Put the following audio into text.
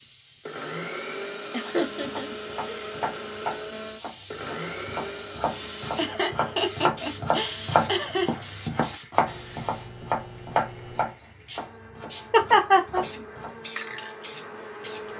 (no speech)